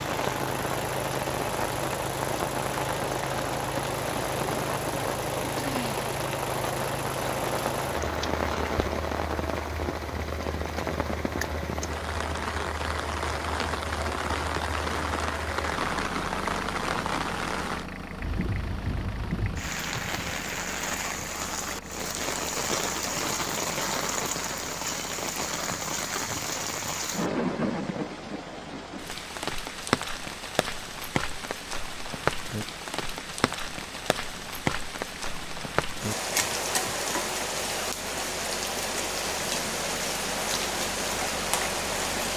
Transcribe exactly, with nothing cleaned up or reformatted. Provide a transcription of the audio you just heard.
(no speech)